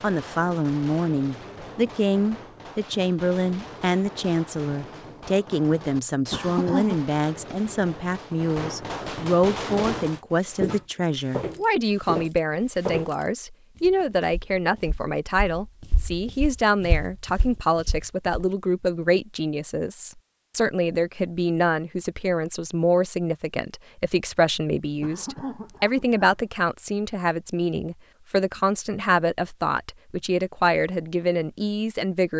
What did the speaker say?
On the following morning, the king, the chamberlain, and the chancellor, taking with them some strong linen bags and some pack mules, rode forth in quest of the treasure. "Why do you call me Baron?" said Danglars. "You know that I care nothing for my title. See, he is down there, talking politics with that little group of great geniuses." Certainly there could be none whose appearance was more significant, if the expression may be used. Everything about the count seemed to have its meaning, for the constant habit of thought which he had acquired had given an ease and vigor